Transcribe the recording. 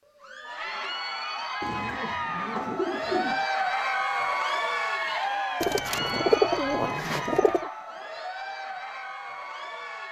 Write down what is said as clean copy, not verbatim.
(no speech)